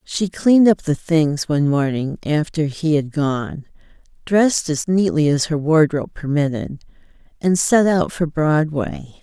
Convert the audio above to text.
She cleaned up the things one morning after he had gone, dressed as neatly as her wardrobe permitted, and set out for Broadway.